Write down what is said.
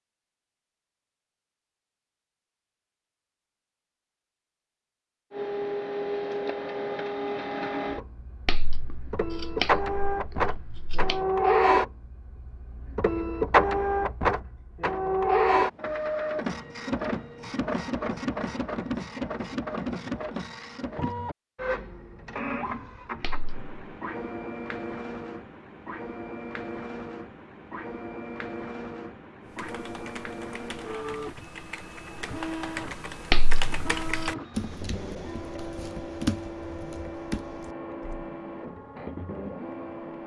(no speech)